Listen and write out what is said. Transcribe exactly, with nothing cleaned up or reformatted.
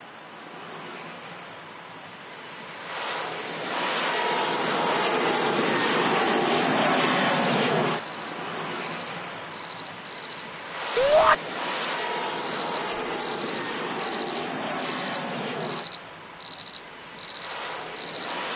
(no speech)